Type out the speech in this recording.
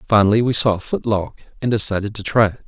Finally, we saw a foot log and decided to try it.